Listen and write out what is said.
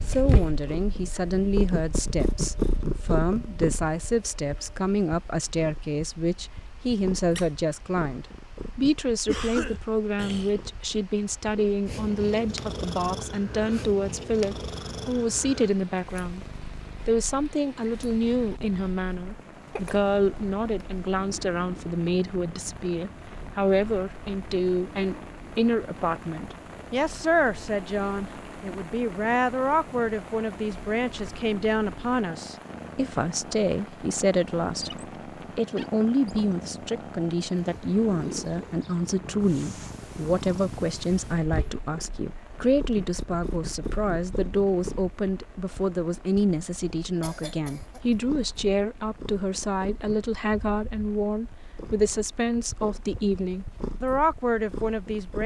So wondering, he suddenly heard steps, firm, decisive steps coming up a staircase which he himself had just climbed. Beatrice replaced the program which she'd been studying on the ledge of the box and turned towards Philip, who was seated in the background. There was something a little new in her manner. The girl nodded and glanced around for the maid who had disappeared, however, into an inner apartment. "Yes, sir," said John. "It would be rather awkward if one of these branches came down upon us." "If I stay," he said at last, "it will only be on the strict condition that you answer, and answer truly, whatever questions I like to ask you." Greatly to Spargo's surprise, the door was opened before there was any necessity to knock again. He drew his chair up to her side, a little haggard and worn with the suspense of the evening. "They're awkward if one of these